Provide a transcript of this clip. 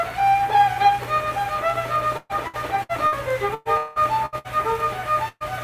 (no speech)